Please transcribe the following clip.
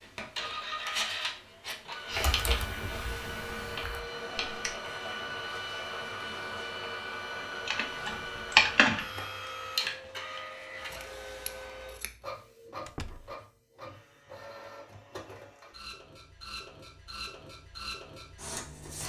(no speech)